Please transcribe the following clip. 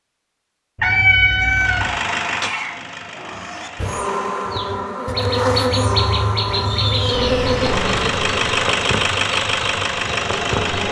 (no speech)